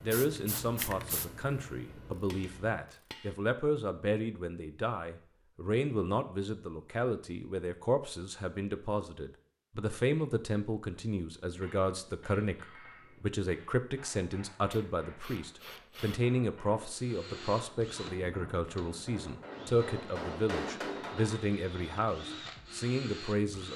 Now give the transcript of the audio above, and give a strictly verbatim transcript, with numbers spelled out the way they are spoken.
There is in some parts of the country a belief that if lepers are buried when they die, rain will not visit the locality where their corpses have been deposited. But the fame of the temple continues as regards the Karnik, which is a cryptic sentence uttered by the priest, containing a prophecy of the prospects of the agricultural season. Circuit of the village, visiting every house, singing the praises